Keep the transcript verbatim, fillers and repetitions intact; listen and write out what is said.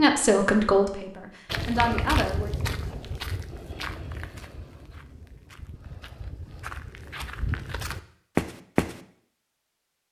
at silk and gold paper, and on the other were...